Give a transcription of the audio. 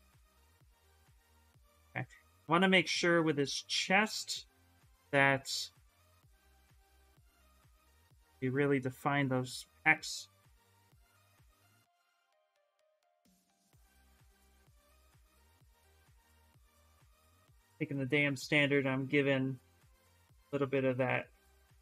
Okay. I want to make sure with his chest that we really define those pecs. Taking the damn standard, I'm giving a little bit of that